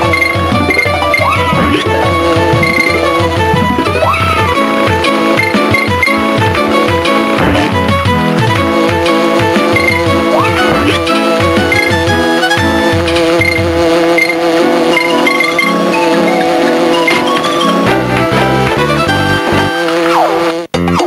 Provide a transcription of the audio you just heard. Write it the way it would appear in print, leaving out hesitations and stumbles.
(no speech)